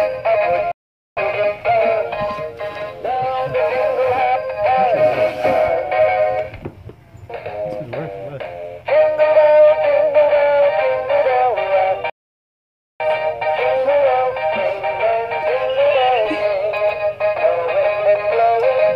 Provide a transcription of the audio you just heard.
(no speech)